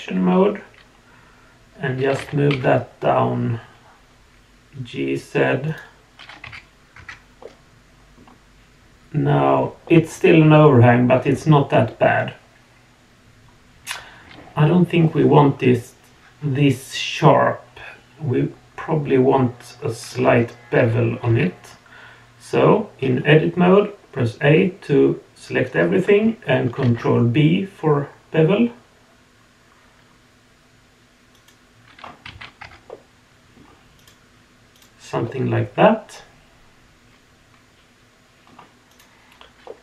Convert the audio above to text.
mode and just move that down GZ. Now it's still an overhang, but it's not that bad. I don't think we want this sharp. We probably want a slight bevel on it. So in edit mode, press A to select everything and Control B for bevel. Something like that.